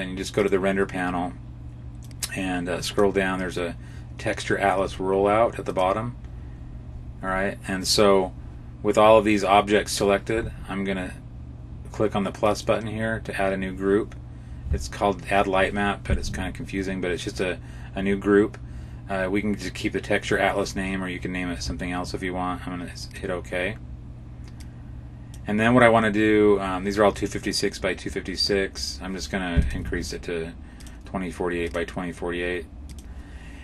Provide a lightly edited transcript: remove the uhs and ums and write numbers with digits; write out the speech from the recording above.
And you just go to the render panel and scroll down. There's a texture atlas rollout at the bottom. Alright, and so with all of these objects selected, I'm going to click on the plus button here to add a new group. It's called Add Light Map, but it's kind of confusing, but it's just a new group. We can just keep the texture atlas name, or you can name it something else if you want. I'm going to hit OK. And then what I want to do, these are all 256 by 256. I'm just going to increase it to 2048 by 2048.